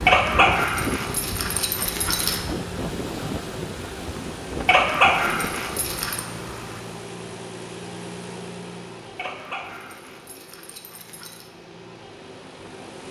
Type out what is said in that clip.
(no speech)